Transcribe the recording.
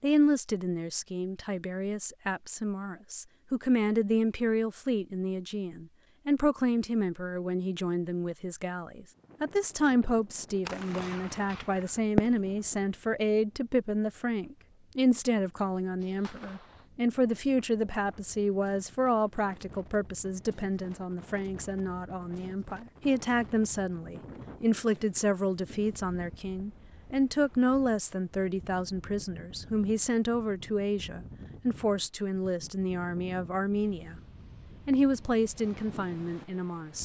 They enlisted in their scheme Tiberius Apsimarus, who commanded the imperial fleet in the Aegean, and proclaimed him emperor when he joined them with his galleys. At this time Pope Stephen, when attacked by the same enemy, sent for aid to Pippin the Frank, instead of calling on the emperor, and for the future the papacy was for all practical purposes dependent on the Franks and not on the empire. He attacked them suddenly, inflicted several defeats on their king, and took no less than 30,000 prisoners, whom he sent over to Asia and forced to enlist in the army of Armenia, and he was placed in confinement in a monastery.